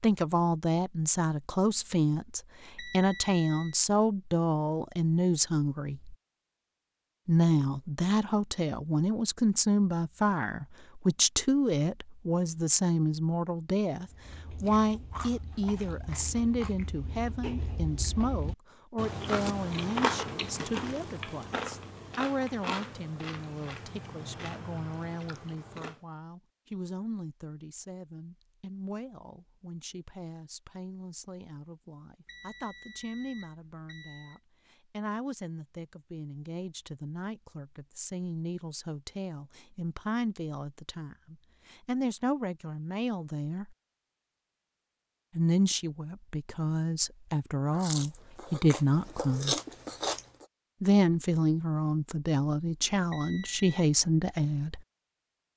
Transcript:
Think of all that inside a close fence in a town so dull and news-hungry. Now, that hotel, when it was consumed by fire, which to it was the same as mortal death, why, it either ascended into heaven in smoke or it fell in ashes to the other place. I rather liked him being a little ticklish about going around with me for a while. He was only 37 and well when she passed painlessly out of life. I thought the chimney might have burned out, and I was in the thick of being engaged to the night clerk at the Singing Needles Hotel in Pineville at the time, and there's no regular mail there. And then she wept because, after all, he did not come. Then, feeling her own fidelity challenged, she hastened to add,